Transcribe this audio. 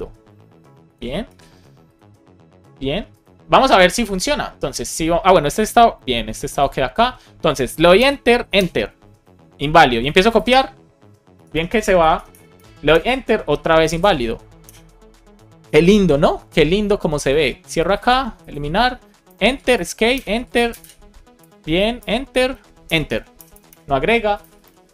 Perfecto. Bien. Bien. Vamos a ver si funciona. Entonces, sí. Bueno, este estado. Bien, este estado queda acá. Entonces, le doy Enter, Enter. Inválido. Y empiezo a copiar. Bien que se va. Le doy Enter, otra vez inválido. Qué lindo, ¿no? Qué lindo como se ve. Cierro acá, eliminar. Enter, Escape, Enter. Bien, Enter, Enter. No agrega.